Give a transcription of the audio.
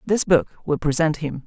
This book will present him